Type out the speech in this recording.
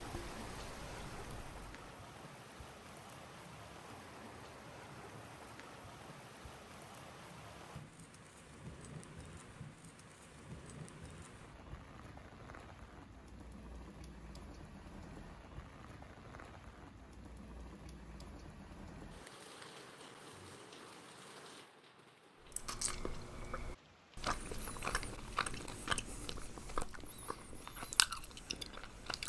(no speech)